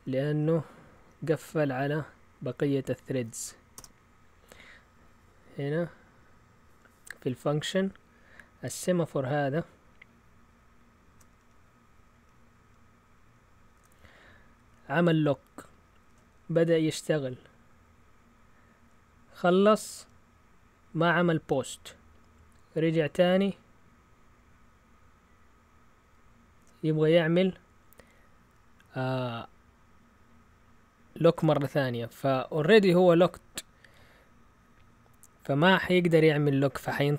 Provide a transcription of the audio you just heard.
لأنه قفل على بقية الثريدز. هنا في الفانكشن السيمافور هذا عمل لوك، بدأ يشتغل، خلص ما عمل بوست، رجع تاني يبغى يعمل لوك مرة ثانية، فاوريدي هو لوكت، فما حيقدر يعمل لوك،